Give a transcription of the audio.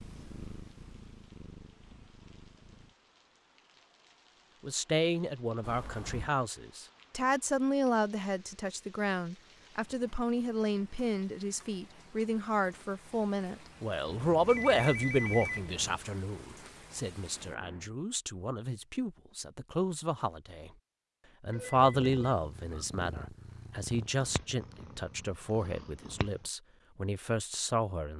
was staying at one of our country houses. Tad suddenly allowed the head to touch the ground, after the pony had lain pinned at his feet, breathing hard for a full minute. "Well, Robert, where have you been walking this afternoon?" said Mr. Andrews to one of his pupils at the close of a holiday, and fatherly love in his manner, as he just gently touched her forehead with his lips when he first saw her in